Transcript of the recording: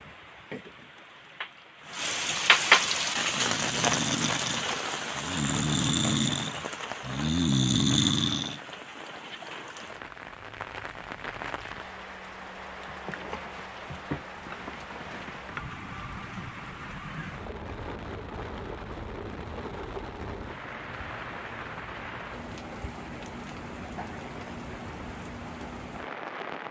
(no speech)